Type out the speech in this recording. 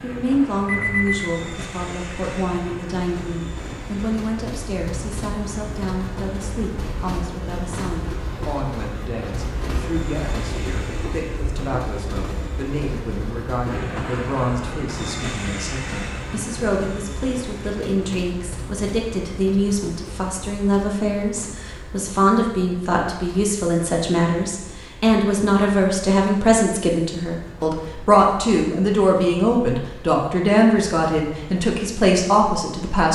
He remained longer than usual with his bottle of port wine in the dining room, and when he went upstairs, he sat himself down without a sleep, almost without a sign. On went the days. Through the atmosphere, thick with tobacco smoke, the native women were guided, their bronzed faces speaking excitement. Mrs. Rogan was pleased with little intrigues, was addicted to the amusement of fostering love affairs, was fond of being thought to be useful in such matters, and was not averse to having presents given to her. Brought to, and the door being opened, Dr. Danvers got in and took his place opposite to the pastor.